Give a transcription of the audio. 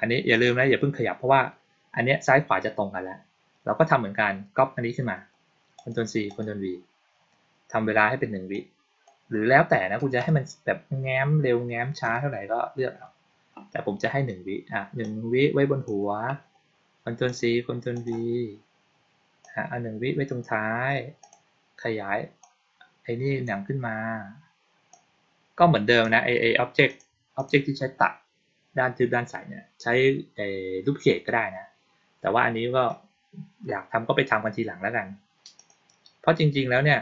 อันนี้อย่าลืมนะอย่าเพิ่งขยับเพราะว่าอันนี้ซ้ายขวาจะตรงกันแล้วเราก็ทำเหมือนกันก๊อปอันนี้ขึ้นมา Ctrl+C Ctrl+V ทำเวลาให้เป็น1 วิหรือแล้วแต่นะคุณจะให้มันแบบแง้มเร็วแง้มช้าเท่าไหร่ก็เลือกเอาแต่ผมจะให้1 วิ1 วิไว้บนหัว Ctrl+C Ctrl+V 1 วิไว้ตรงท้ายขยายไอ้นี่หนังขึ้นมาก็เหมือนเดิมนะไอ้ object ที่ใช้ตัดด้านทึบด้านใสเนี่ยใช้รูปเขตก็ได้นะแต่ว่าอันนี้ก็อยากทำก็ไปทำกันทีหลังแล้วกันเพราะจริงๆแล้วเนี่ย